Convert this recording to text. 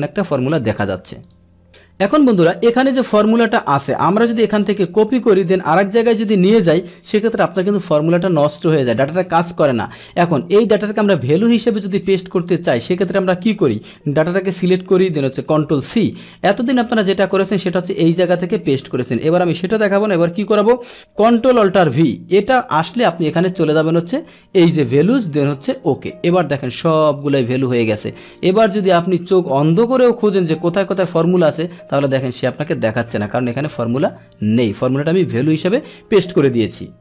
একটা ফর্মুলা দেখা যাচ্ছে। এখন বন্ধুরা এখানে যে ফর্মুলাটা আছে আমরা যদি এখান থেকে কপি করি দেন আরেক জায়গায় যদি নিয়ে যাই সেক্ষেত্রে আপনার কিন্তু ফর্মুলাটা নষ্ট হয়ে যায়, ডাটাটা কাজ করে না। এখন এই ডাটাটাকে আমরা ভ্যালু হিসেবে যদি পেস্ট করতে চাই সেক্ষেত্রে আমরা কি করি, ডাটাটাকে সিলেক্ট করি দেন হচ্ছে কন্ট্রোল সি। এতদিন আপনারা যেটা করেছেন সেটা হচ্ছে এই জায়গা থেকে পেস্ট করেছেন। এবার আমি সেটা দেখাবো না, এবার কি করাবো কন্ট্রোল অল্টার ভি, এটা আসলে আপনি এখানে চলে যাবেন হচ্ছে এই যে ভ্যালুজ দেন হচ্ছে ওকে। এবার দেখেন সবগুলাই ভ্যালু হয়ে গেছে। এবার যদি আপনি চোখ অন্ধ করেও খোঁজেন যে কোথায় কোথায় ফর্মুলা আছে তাহলে দেখেন সে আপনাকে দেখাচ্ছে না, কারণ এখানে ফর্মুলা নেই, ফর্মুলাটা আমি ভ্যালু হিসেবে পেস্ট করে দিয়েছি।